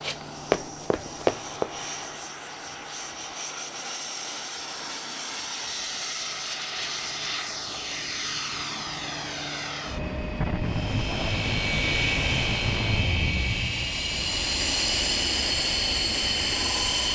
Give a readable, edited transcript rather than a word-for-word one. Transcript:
(no speech)